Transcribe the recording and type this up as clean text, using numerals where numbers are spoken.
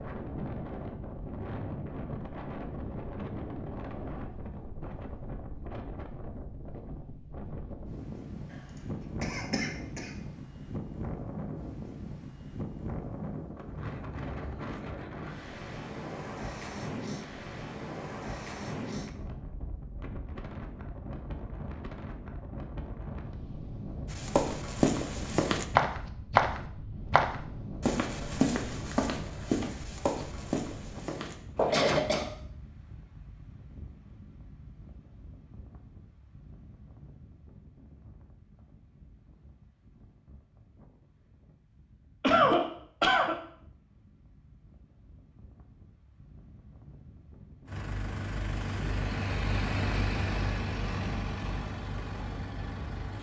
(no speech)